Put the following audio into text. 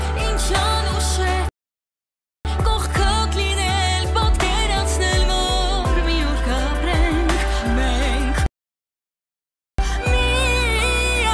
(no speech)